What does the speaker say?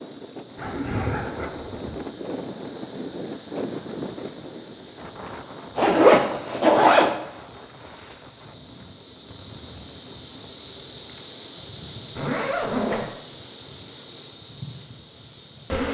(no speech)